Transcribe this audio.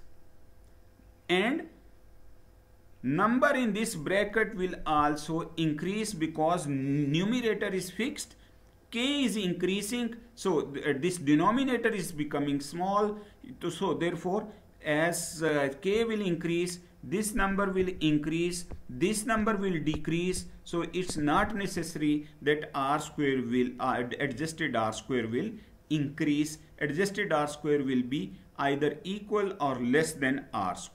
and number in this bracket will also increase because numerator is fixed, k is increasing, so this denominator is becoming small, so therefore as k will increase, this number will increase, this number will decrease, so it's not necessary that r square will adjusted r square will increase. Adjusted r square will be either equal or less than r square.